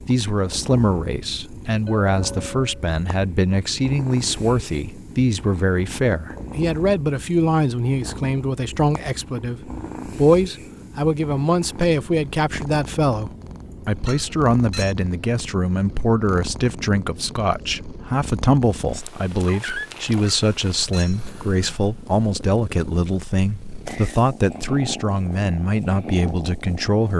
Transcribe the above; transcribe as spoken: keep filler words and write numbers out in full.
These were of slimmer race, and whereas the first men had been exceedingly swarthy, these were very fair. He had read but a few lines when he exclaimed with a strong expletive, "Boys, I would give a month's pay if we had captured that fellow." I placed her on the bed in the guest room and poured her a stiff drink of scotch. Half a tumbleful, I believe. She was such a slim, graceful, almost delicate little thing. The thought that three strong men might not be able to control her